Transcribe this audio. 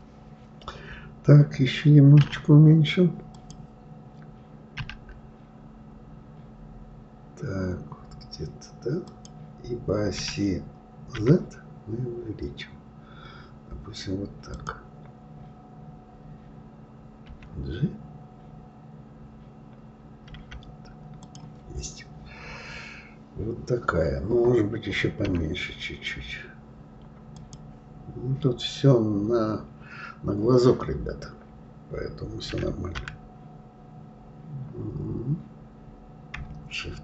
Так, еще немножечко уменьшим. Так, вот где-то, да? И по оси Z мы увеличим. Допустим, вот так. G. Есть. Вот такая. Ну, может быть, еще поменьше чуть-чуть. Ну, тут все на глазок, ребята. Поэтому все нормально. Shift.